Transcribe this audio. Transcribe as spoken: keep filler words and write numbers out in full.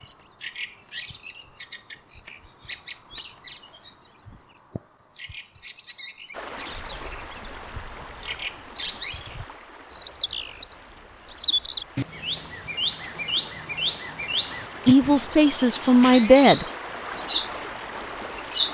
Evil faces from my bed.